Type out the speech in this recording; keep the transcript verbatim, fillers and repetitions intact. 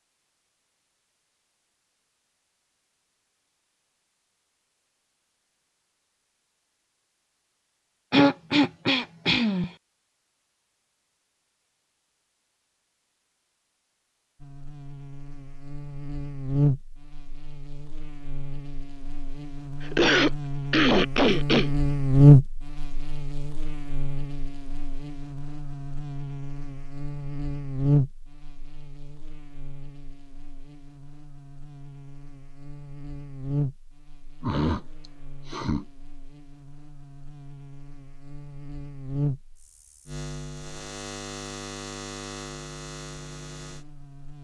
(no speech)